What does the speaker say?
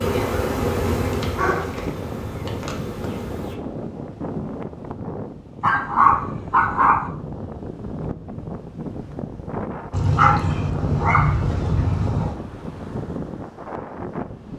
(no speech)